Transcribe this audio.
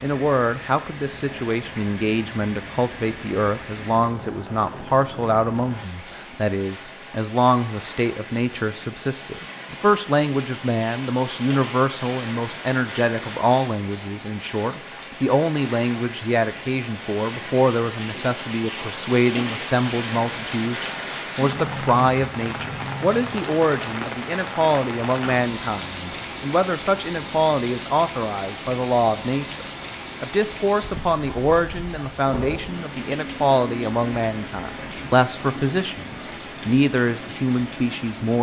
In a word, how could this situation engage men to cultivate the earth as long as it was not parcelled out among them, that is, as long as a state of nature subsisted? The first language of man, the most universal and most energetic of all languages, in short, the only language he had occasion for before there was a necessity of persuading assembled multitudes, was the cry of nature. What is the origin of the inequality among mankind, and whether such inequality is authorized by the law of nature? A discourse upon the origin and the foundation of the inequality among mankind. Less for physicians. Neither is the human species more